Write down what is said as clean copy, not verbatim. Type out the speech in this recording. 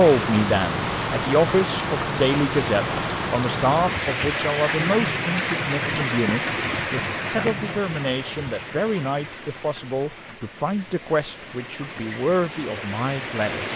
told me then, at the office of the Daily Gazette, on the staff of which I was a most insignificant unit, with the settled determination that very night, if possible, to find the quest which should be worthy of my Gladys.